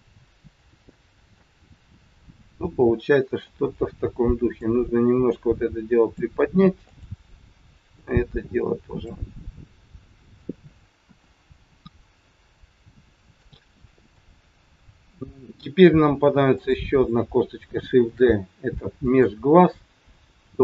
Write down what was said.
Ну, получается что-то в таком духе. Нужно немножко вот это дело приподнять. А это дело тоже. Теперь нам понадобится еще одна косточка Shift D. Это межглаз.